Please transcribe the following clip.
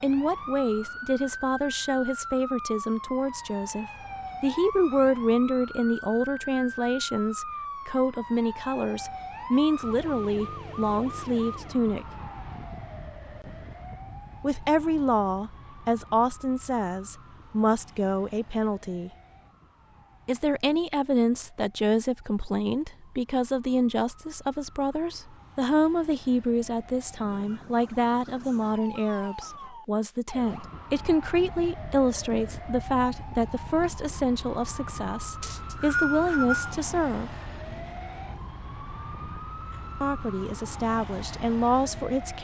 In what ways did his father show his favoritism towards Joseph? The Hebrew word rendered in the older translations, coat of many colors, means literally long-sleeved tunic. With every law, as Austin says, must go a penalty. Is there any evidence that Joseph complained because of the injustice of his brothers? The home of the Hebrews at this time, like that of the modern Arabs, was the tent. It concretely illustrates the fact that the first essential of success is the willingness to serve. Property is established and laws for its